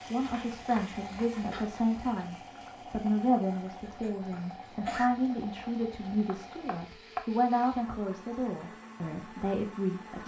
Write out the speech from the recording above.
One of his friends had risen at the same time, but Noureddin was before him, and finding the intruder to be the steward, he went out and closed the door. They agreed that